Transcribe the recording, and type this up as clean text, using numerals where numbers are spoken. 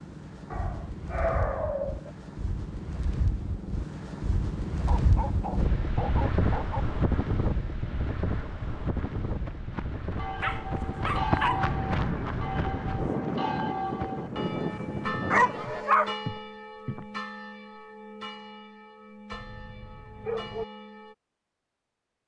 (no speech)